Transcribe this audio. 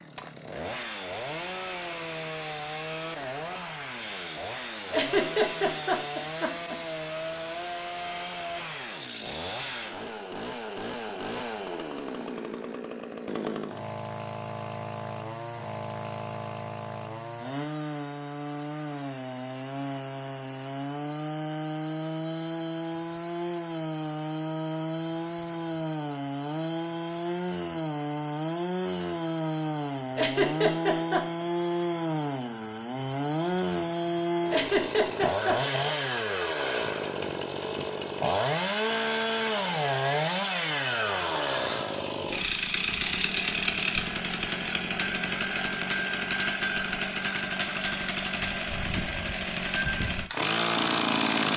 (no speech)